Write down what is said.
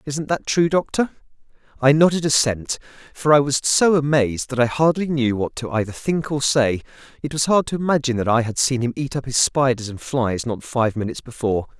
Isn't that true, Doctor?" I nodded assent, for I was so amazed that I hardly knew what to either think or say. It was hard to imagine that I had seen him eat up his spiders and flies not 5 minutes before.